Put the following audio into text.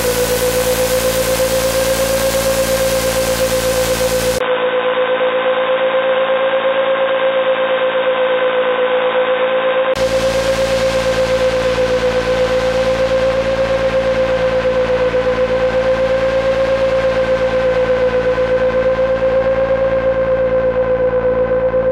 (no speech)